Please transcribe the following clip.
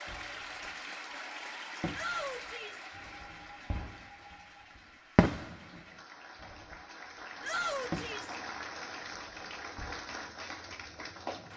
Oh, jeez.